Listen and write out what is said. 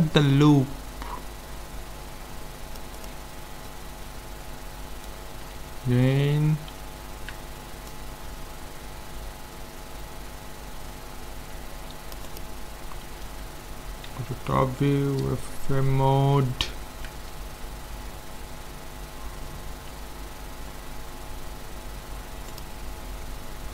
the loop. Then go to top view, frame mode.